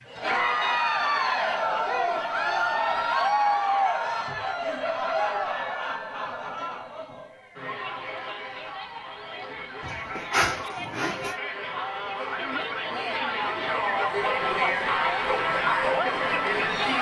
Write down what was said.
(no speech)